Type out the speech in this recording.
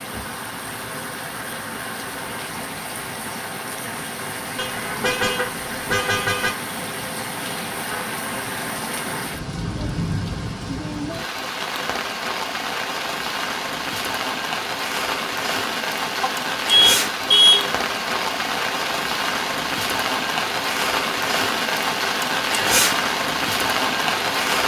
(no speech)